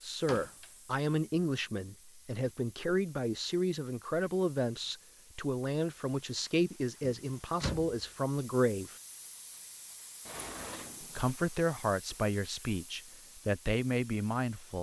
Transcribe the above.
Sir, I am an Englishman, and have been carried by a series of incredible events to a land from which escape is as impossible as from the grave. Comfort their hearts by your speech, that they may be mindful